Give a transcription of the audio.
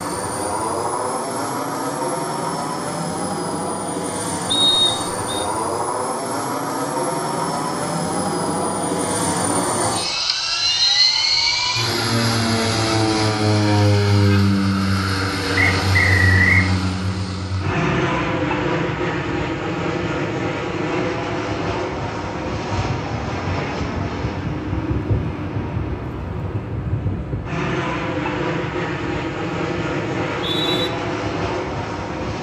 (no speech)